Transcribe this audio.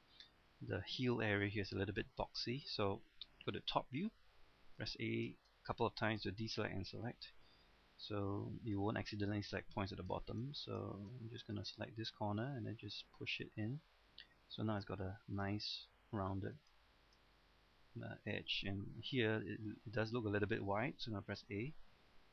The heel area here is a little bit boxy, so go to top view, press A a couple of times to deselect and select, so you won't accidentally select points at the bottom. So I'm just going to select this corner and then just push it in. So now it's got a nice rounded edge, and here it does look a little bit wide, so I'm going to press A